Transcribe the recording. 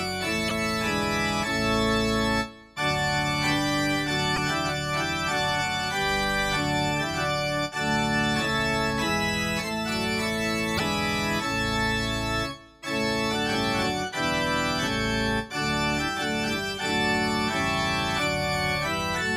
(no speech)